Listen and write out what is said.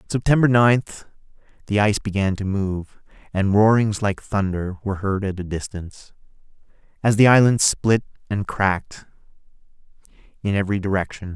September 9th, the ice began to move, and roarings like thunder were heard at a distance, as the island split and cracked in every direction.